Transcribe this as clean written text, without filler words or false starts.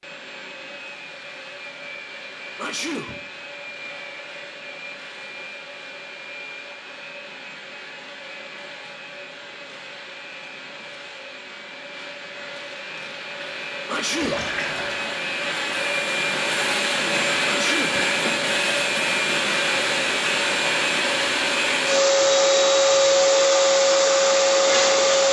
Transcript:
Achoo! Achoo!